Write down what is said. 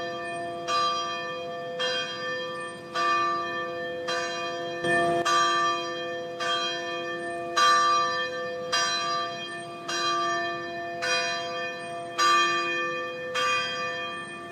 (no speech)